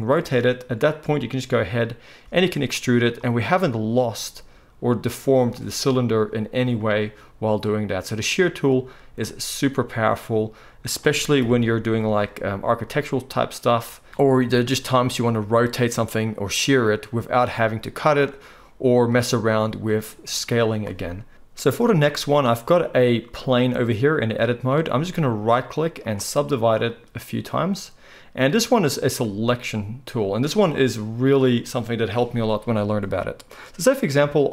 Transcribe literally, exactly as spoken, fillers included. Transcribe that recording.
rotate it. At that point, you can just go ahead and you can extrude it, and we haven't lost or deformed the cylinder in any way while doing that. So the shear tool is super powerful, especially when you're doing like um, architectural type stuff, or there are just times you want to rotate something or shear it without having to cut it or mess around with scaling again. So for the next one, I've got a plane over here in the edit mode. I'm just going to right click and subdivide it a few times. And this one is a selection tool. And this one is really something that helped me a lot when I learned about it. So say for example,